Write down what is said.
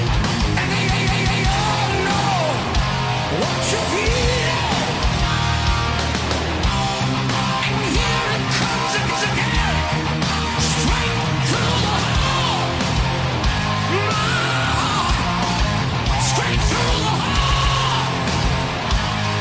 (no speech)